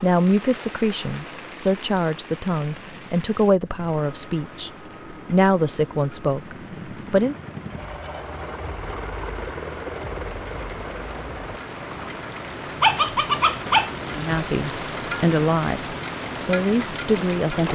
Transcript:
Now mucus secretions surcharged the tongue and took away the power of speech. Now the sick one spoke, but happy and alive. The least degree authentic